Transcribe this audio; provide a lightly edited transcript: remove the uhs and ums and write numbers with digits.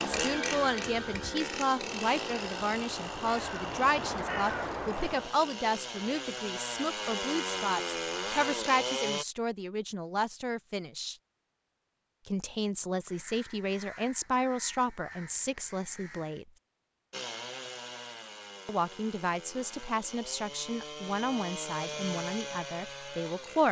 Spoonful on a dampened cheesecloth, wiped over the varnish and polished with a dry cheesecloth will pick up all the dust, remove the grease, smoke or blued spots, cover scratches, and restore the original luster finish. Contains Leslie safety razor and spiral stropper and 6 Leslie blades. Walking device so as to pass an obstruction one on one side and one on the other. They will quarrel.